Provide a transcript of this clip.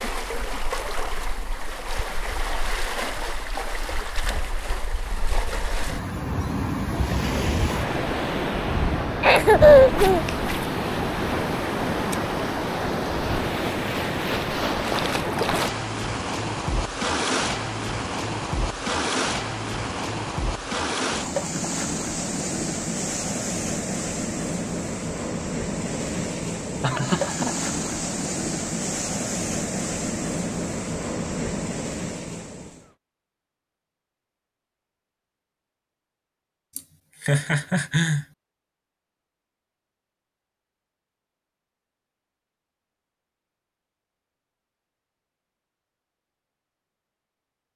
(no speech)